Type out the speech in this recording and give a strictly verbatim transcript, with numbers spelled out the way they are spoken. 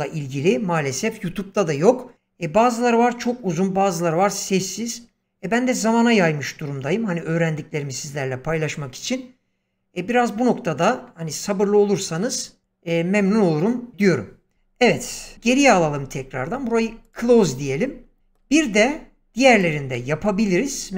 ilgili maalesef YouTube'da da yok. E bazıları var çok uzun, bazıları var sessiz. E ben de zamana yaymış durumdayım. Hani öğrendiklerimi sizlerle paylaşmak için. E biraz bu noktada hani sabırlı olursanız e, memnun olurum diyorum. Evet, geriye alalım tekrardan. Burayı close diyelim. Bir de diğerlerinde yapabiliriz.